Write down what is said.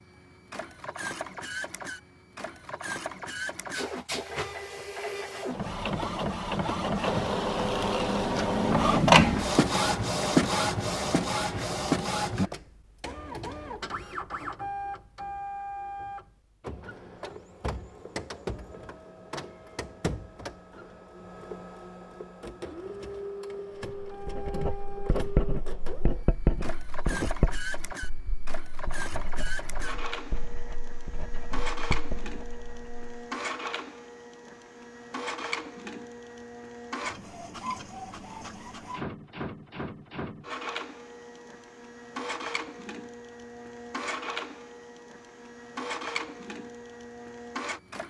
(no speech)